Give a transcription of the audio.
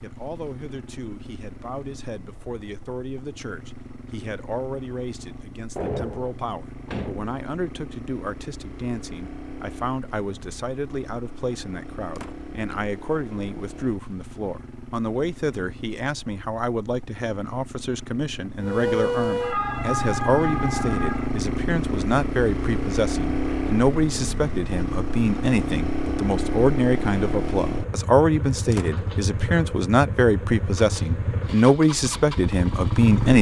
Yet although hitherto he had bowed his head before the authority of the church, he had already raised it against the temporal power. But when I undertook to do artistic dancing, I found I was decidedly out of place in that crowd, and I accordingly withdrew from the floor. On the way thither, he asked me how I would like to have an officer's commission in the regular army. As has already been stated, his appearance was not very prepossessing, and nobody suspected him of being anything but the most ordinary kind of a plug. As already been stated, his appearance was not very prepossessing, and nobody suspected him of being anything